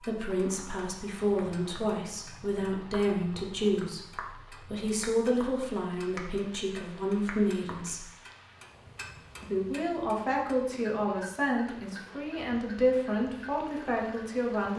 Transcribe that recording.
The prince passed before them twice without daring to choose, but he saw the little fly on the pink cheek of one of the maidens. The will or faculty of assent is free and different from the faculty of understanding.